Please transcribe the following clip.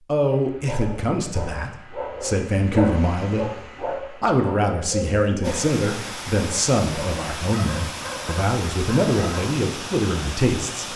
"Oh, if it comes to that," said Vancouver mildly, "I would rather see Harrington Sr. than some of our own men." The vow was with another old lady of literary tastes.